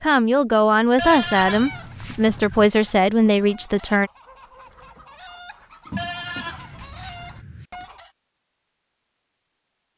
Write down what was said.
Come, you'll go on with us, Adam, Mr. Poyser said when they reached the turn.